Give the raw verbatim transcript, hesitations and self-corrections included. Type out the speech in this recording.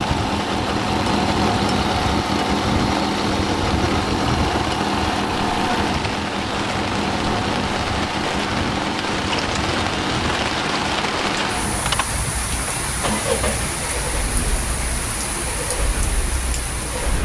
(no speech)